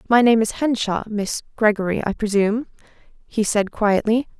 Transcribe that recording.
"My name is Henshaw, Miss Gregory, I presume," he said quietly.